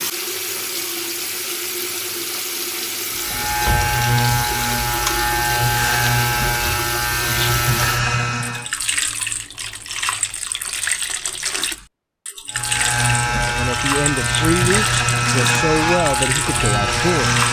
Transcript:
And at the end of 3 weeks, did so well that he could go outdoors.